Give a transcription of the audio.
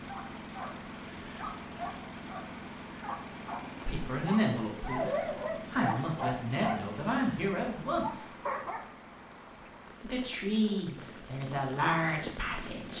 Paper and an envelope, please. I must let Ned know that I'm here at once. The tree. There's a large passage.